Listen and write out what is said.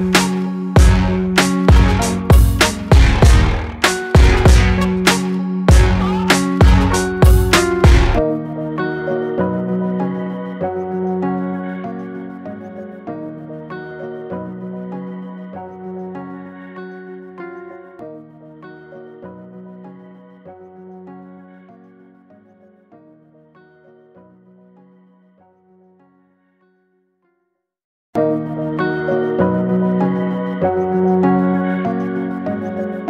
(no speech)